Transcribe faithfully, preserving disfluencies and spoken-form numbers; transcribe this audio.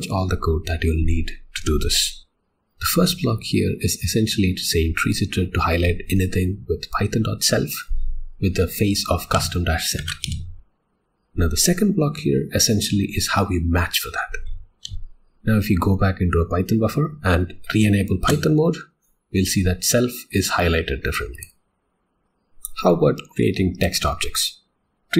all the code that you'll need to do this. The first block here is essentially saying treesitter to highlight anything with python.self with the face of custom-set. Now the second block here essentially is how we match for that. Now if you go back into a Python buffer and re-enable Python mode, we'll see that self is highlighted differently. How about creating text objects?